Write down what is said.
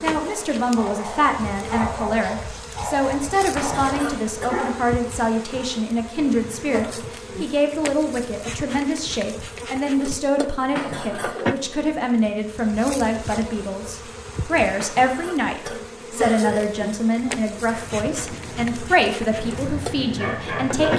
Now, Mr. Bumble was a fat man and a choleric, so instead of responding to this open-hearted salutation in a kindred spirit, he gave the little wicket a tremendous shake and then bestowed upon it a kick which could have emanated from no leg but a beetle's. "Prayers every night," said another gentleman in a gruff voice, "and pray for the people who feed you, and take